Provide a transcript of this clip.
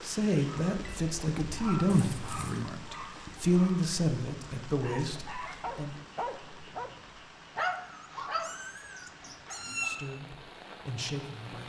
Say, that fits like a T, don't it? He remarked, feeling the sediment at the waist. And shaking by